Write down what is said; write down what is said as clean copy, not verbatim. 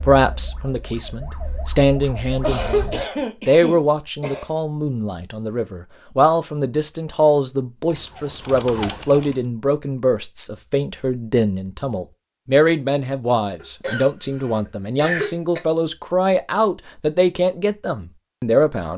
Perhaps from the casement, standing hand in hand, they were watching the calm moonlight on the river, while from the distant halls the boisterous revelry floated in broken bursts of faint-heard din and tumult. Married men have wives and don't seem to want them, and young single fellows cry out that they can't get them. Thereupon